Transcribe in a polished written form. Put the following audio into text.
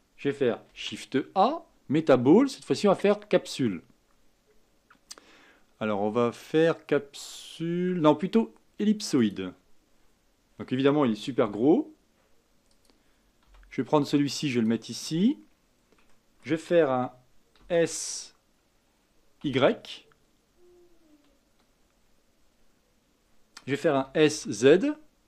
Je vais faire Shift A, Metaball, cette fois-ci on va faire capsule. Alors on va faire capsule, non plutôt ellipsoïde. Donc évidemment il est super gros. Je vais prendre celui-ci, je vais le mettre ici. Je vais faire un SY. Je vais faire un SZ.